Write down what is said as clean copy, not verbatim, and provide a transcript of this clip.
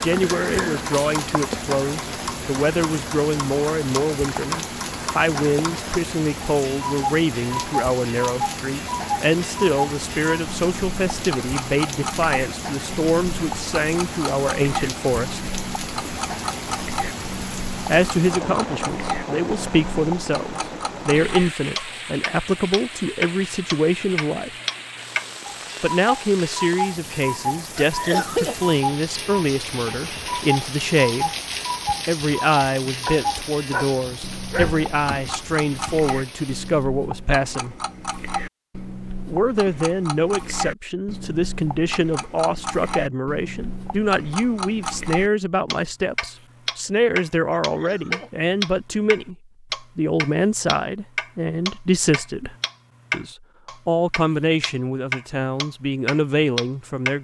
January was drawing to its close. The weather was growing more and more wintry. High winds, piercingly cold, were raving through our narrow streets. And still the spirit of social festivity bade defiance to the storms which sang through our ancient forest. As to his accomplishments, they will speak for themselves. They are infinite and applicable to every situation of life. But now came a series of cases destined to fling this earliest murder into the shade. Every eye was bent toward the doors. Every eye strained forward to discover what was passing. Were there then no exceptions to this condition of awestruck admiration? Do not you weave snares about my steps? Snares there are already, and but too many. The old man sighed, and desisted. All combination with other towns being unavailing from their